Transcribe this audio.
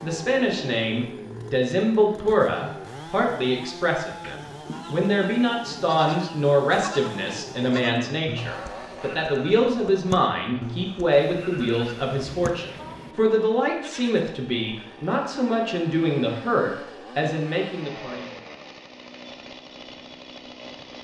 The Spanish name Desenvoltura partly expresseth them, when there be not stond nor restiveness in a man's nature, but that the wheels of his mind keep way with the wheels of his fortune. For the delight seemeth to be not so much in doing the hurt as in making the party.